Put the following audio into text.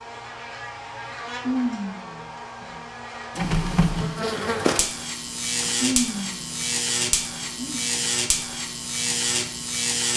(no speech)